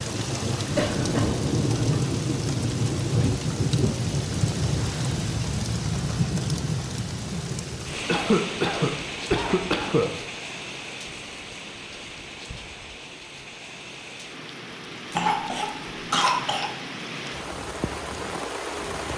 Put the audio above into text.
(no speech)